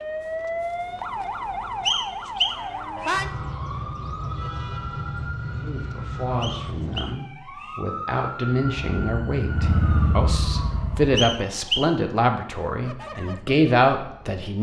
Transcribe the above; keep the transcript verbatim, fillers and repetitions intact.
Move flaws from them without diminishing their weight. Oss fitted up a splendid laboratory and gave out that he